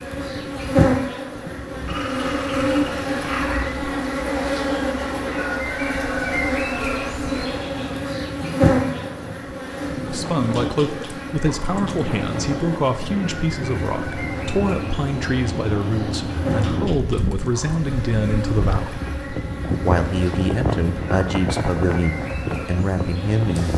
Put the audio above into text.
Spun by Cloak. With his powerful hands, he broke off huge pieces of rock, tore up pine trees by their roots, and hurled them with resounding din into the valley. While Hiyuki entered Ajib's pavilion, enwrapping him in